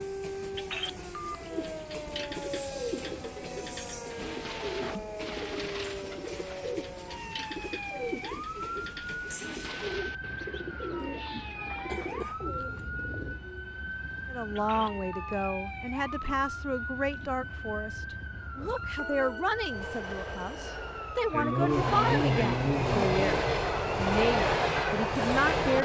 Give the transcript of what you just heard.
We had a long way to go and had to pass through a great dark forest. Look how they are running, said Little Klaus. They want to go to the farm again. Oh, yes, maybe, but he could not bear